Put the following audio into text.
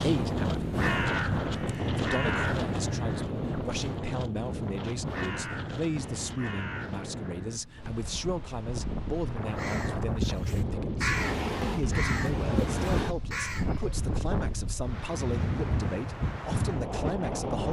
Age, however. Donna Cornet's tribesmen, rushing pell-mell from the adjacent woods, raised the swooning masqueraders, and with shrill clamours, bore them in their arms within the sheltering thickets. He is getting nowhere, but still helpless, puts the climax of some puzzling book debate, often the climax of the whole